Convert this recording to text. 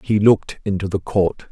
He looked into the court.